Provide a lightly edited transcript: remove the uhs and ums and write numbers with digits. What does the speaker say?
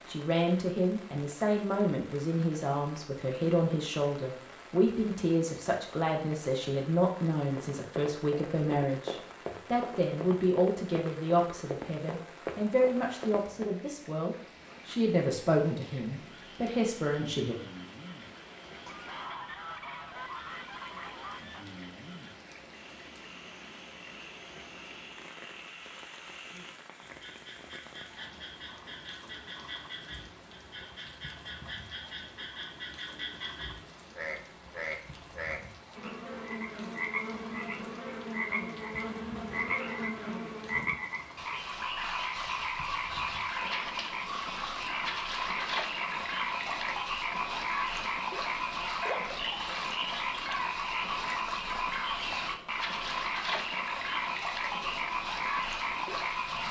She ran to him, and the same moment was in his arms, with her head on his shoulder, weeping tears of such gladness as she had not known since the first week of her marriage. That, then, would be altogether the opposite of heaven, and very much the opposite of this world. She had never spoken to him, but Hesper and she had.